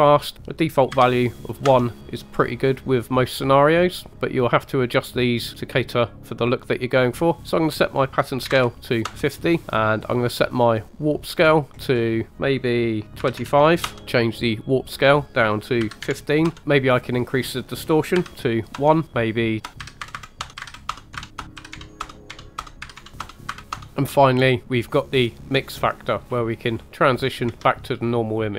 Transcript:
fast. A default value of 1 is pretty good with most scenarios, but you'll have to adjust these to cater for the look that you're going for. So I'm going to set my pattern scale to 50, and I'm going to set my warp scale to maybe 25. Change the warp scale down to 15. Maybe I can increase the distortion to 1, maybe. And finally, we've got the mix factor where we can transition back to the normal image.